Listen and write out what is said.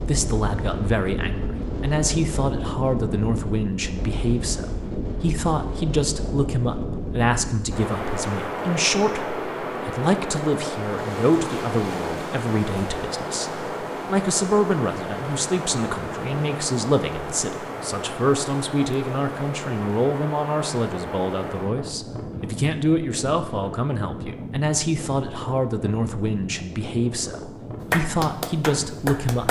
This the lad got very angry, and as he thought it hard that the North Wind should behave so, he thought he'd just look him up and ask him to give up his meal. In short, I'd like to live here and go to the other world every day to business, like a suburban resident who sleeps in the country and makes his living in the city. Such first stumps we take in our country and roll them on our sledges, bawled out the voice. If you can't do it yourself, I'll come and help you. And as he thought it hard that the North Wind should behave so, he thought he'd just look him up